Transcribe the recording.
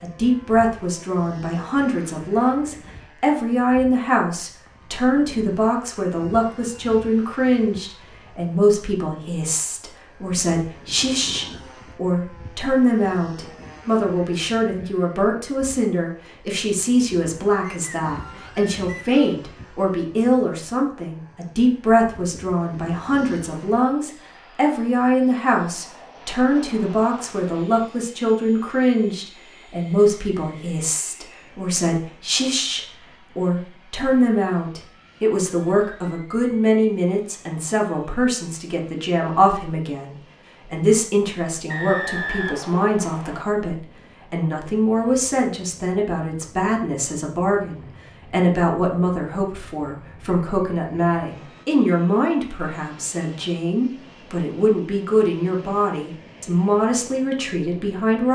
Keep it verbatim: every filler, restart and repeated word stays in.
A deep breath was drawn by hundreds of lungs. Every eye in the house turned to the box where the luckless children cringed, and most people hissed or said, "Shish," or "Turn them out. Mother will be sure that you are burnt to a cinder if she sees you as black as that, and she'll faint or be ill or something." A deep breath was drawn by hundreds of lungs. Every eye in the house turned to the box where the luckless children cringed, and most people hissed or said, "Shish," or "Turn them out." It was the work of a good many minutes and several persons to get the jam off him again, and this interesting work took people's minds off the carpet, and nothing more was said just then about its badness as a bargain, and about what Mother hoped for from coconut matting. "In your mind, perhaps," said Jane, "but it wouldn't be good in your body." Modestly retreated behind